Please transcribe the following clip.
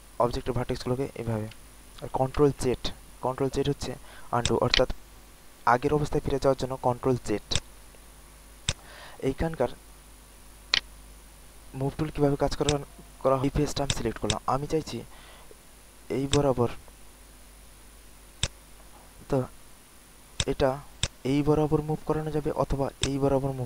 অবজেক্টের ভার্টেক্সগুলোকে এভাবে। আর control Z হচ্ছে আনডু, অর্থাৎ আগের অবস্থায় ফিরে যাওয়ার জন্য কন্ট্রোল জেড। এইখানকার মুভ টুল কীভাবে কাজ করা হয়, ফেসটা আমি সিলেক্ট করলাম, আমি চাইছি এই বরাবর, তো এটা এই বরাবর মুভ করানো যাবে অথবা এই বরাবর